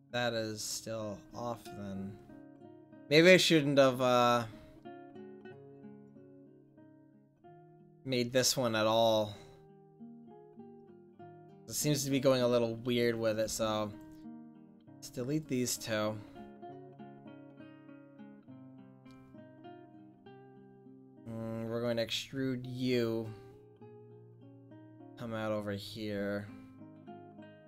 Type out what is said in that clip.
that is still off then. Maybe I shouldn't have made this one at all. It seems to be going a little weird with it, so let's delete these two. We're going to extrude you. Come out over here.